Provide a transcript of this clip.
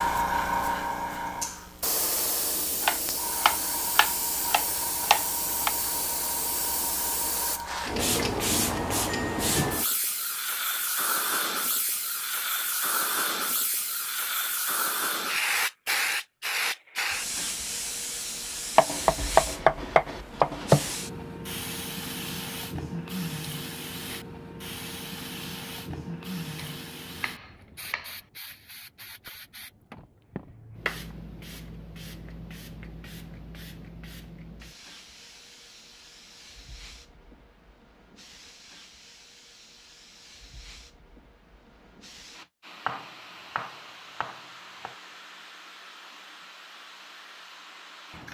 (no speech)